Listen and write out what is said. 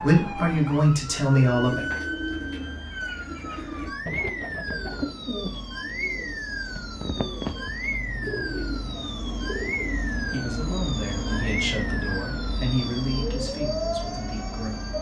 When are you going to tell me all of it? He was alone there when he had shut the door, and he relieved his feelings with a deep groan.